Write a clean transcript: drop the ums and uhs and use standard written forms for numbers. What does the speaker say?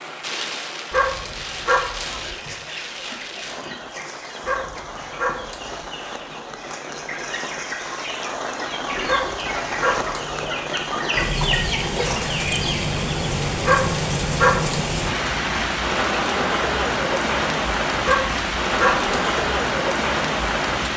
(no speech)